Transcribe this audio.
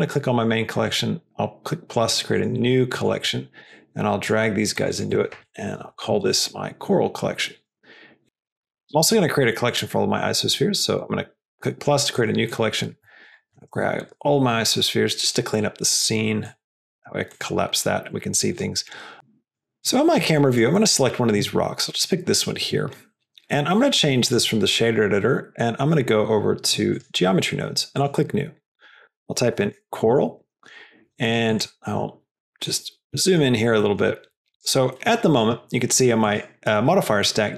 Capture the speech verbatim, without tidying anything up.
I'm going to click on my main collection. I'll click plus, create a new collection, and I'll drag these guys into it. And I'll call this my coral collection. I'm also going to create a collection for all of my isospheres. So I'm going to click plus to create a new collection. I'll grab all of my isospheres just to clean up the scene. That way I can collapse that. We can see things. So on my camera view, I'm going to select one of these rocks. I'll just pick this one here. And I'm going to change this from the shader editor. And I'm going to go over to geometry nodes and I'll click new. I'll type in coral and I'll just zoom in here a little bit. So at the moment, you can see on my uh, modifier stack,